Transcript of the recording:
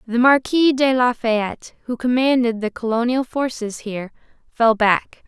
The Marquis de Lafayette, who commanded the colonial forces here, fell back.